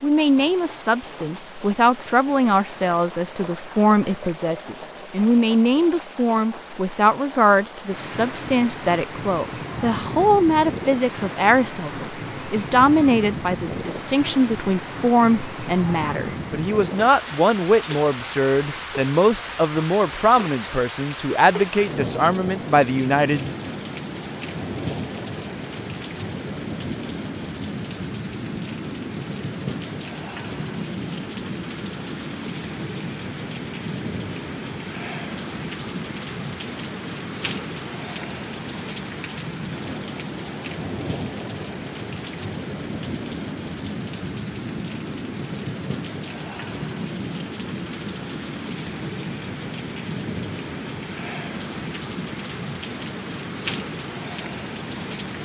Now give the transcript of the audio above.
We may name a substance without troubling ourselves as to the form it possesses, and we may name the form without regard to the substance that it clothes. The whole metaphysics of Aristotle is dominated by the distinction between form and matter. But he was not one whit more absurd than most of the more prominent persons who advocate disarmament by the United States.